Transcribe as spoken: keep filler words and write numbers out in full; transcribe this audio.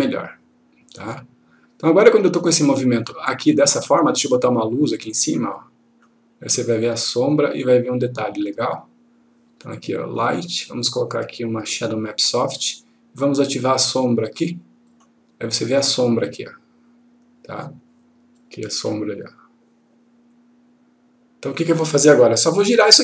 melhor, tá? Então agora quando eu estou com esse movimento aqui dessa forma, deixa eu botar uma luz aqui em cima, ó. Aí você vai ver a sombra e vai ver um detalhe legal. Então aqui, ó, Light, vamos colocar aqui uma Shadow Map Soft, vamos ativar a sombra aqui, aí você vê a sombra aqui, ó, tá? Aqui a sombra ali, ó. Então o que, que eu vou fazer agora? Só vou girar isso aqui.